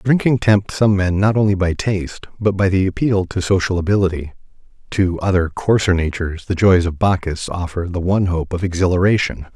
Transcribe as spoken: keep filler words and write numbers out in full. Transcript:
Drinking tempts some men not only by taste, but by the appeal to social ability. To other, coarser natures, the joys of Bacchus offer the one hope of exhilaration,